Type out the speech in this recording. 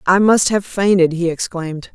"I must have fainted," he exclaimed.